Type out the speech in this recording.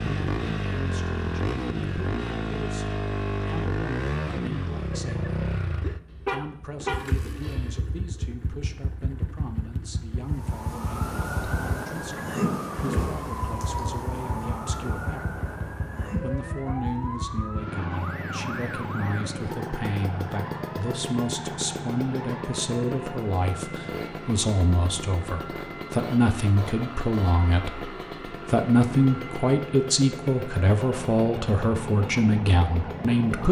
And presently the beings of these two pushed up into prominence a young fellow named Driscoll, whose proper place was away in the obscure background. When the forenoon was nearly gone, she recognized with a pang that this most splendid episode of her life was almost over, that nothing could prolong it, that nothing quite its equal could ever fall to her fortune again. Named